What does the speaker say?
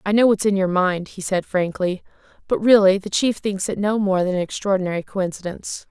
"I know what's in your mind," he said frankly, "but really, the chief thinks it no more than an extraordinary coincidence."